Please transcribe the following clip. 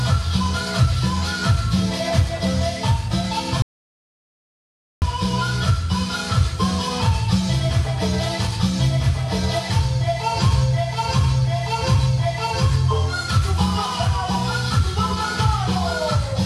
(no speech)